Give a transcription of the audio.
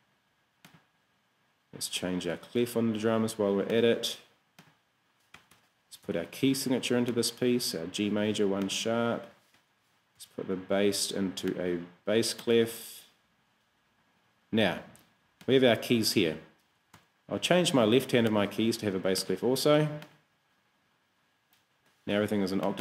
Let's change our clef on the drums while we're at it. Let's put our key signature into this piece, our G major 1 sharp. Let's put the bass into a bass clef. Now, we have our keys here. I'll change my left hand of my keys to have a bass clef also. Now everything is in octave.